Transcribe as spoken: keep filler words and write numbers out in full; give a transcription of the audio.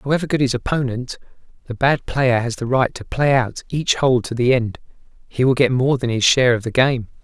However good his opponent, the bad player has the right to play out each hole to the end. He will get more than his share of the game.